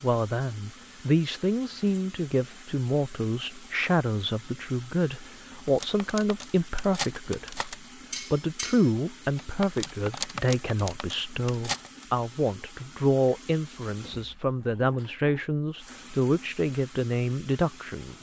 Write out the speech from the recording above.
Well then, these things seem to give to mortals shadows of the true good, or some kind of imperfect good. But the true and perfect good they cannot bestow, are wont to draw inferences from their demonstrations, to which they give the name deduction.